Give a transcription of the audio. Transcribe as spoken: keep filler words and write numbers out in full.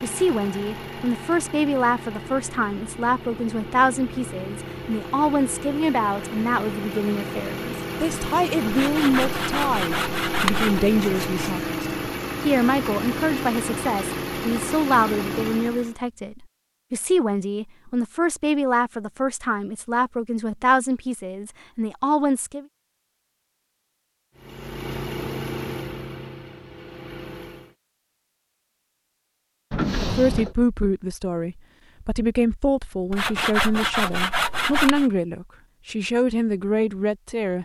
You see, Wendy, when the first baby laughed for the first time, its laugh broke into a thousand pieces, and they all went skipping about, and that was the beginning of fairies. This tie, it really multiplied. It became dangerously soft. Here, Michael, encouraged by his success, breathed so loudly that they were nearly detected. You see, Wendy, when the first baby laughed for the first time, its laugh broke into a thousand pieces, and they all went skipping. At first he pooh-poohed the story, but he became thoughtful when she showed him the shadow. Not an angry look. She showed him the great red tear